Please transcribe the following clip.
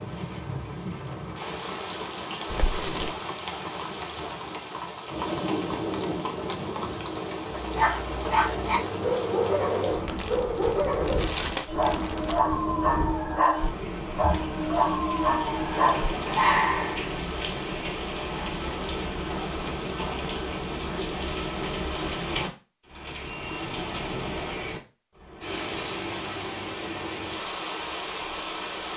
(no speech)